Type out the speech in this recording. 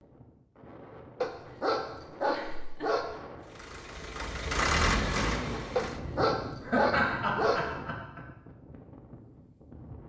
(no speech)